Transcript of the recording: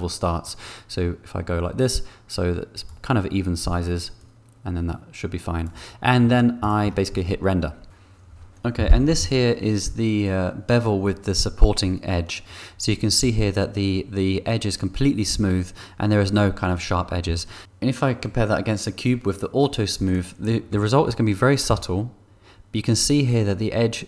starts. So if I go like this, so that it's kind of even sizes, and then that should be fine. And then I basically hit render. Okay, and this here is the bevel with the supporting edge. So you can see here that the edge is completely smooth and there is no kind of sharp edges. And if I compare that against the cube with the auto smooth, the result is going to be very subtle. But you can see here that the edge